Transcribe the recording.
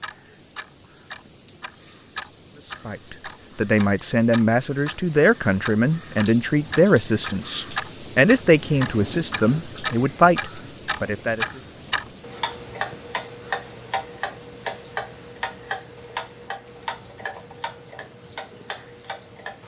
Despite that they might send ambassadors to their countrymen and entreat their assistance. And if they came to assist them, they would fight. But if that assistance...